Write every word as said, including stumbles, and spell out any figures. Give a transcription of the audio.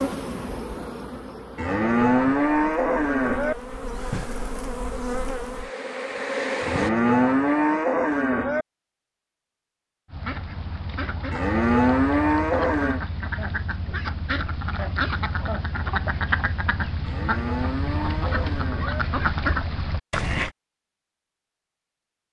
(no speech)